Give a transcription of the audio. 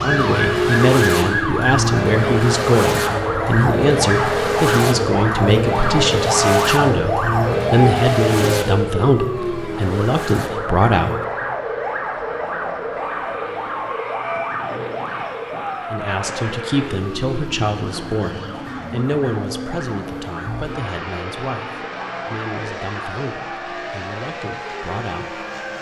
On the way, he met a man who asked him where he was going, and he answered that he was going to make a petition to Sri Chando. Then the headman was dumbfounded and reluctantly brought out and asked him to keep them till her child was born, and no one was present at the time but the headman's wife. The man was dumbfounded and reluctantly brought out